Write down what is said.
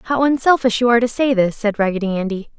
How unselfish you are to say this, said Raggedy Andy.